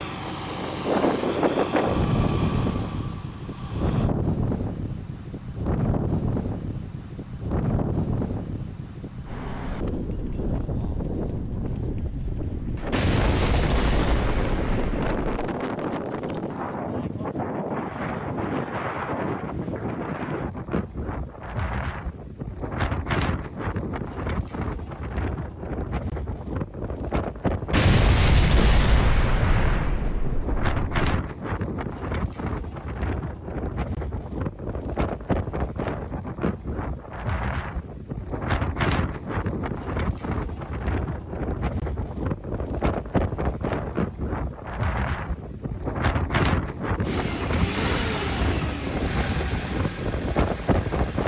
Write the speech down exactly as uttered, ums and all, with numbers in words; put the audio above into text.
(no speech)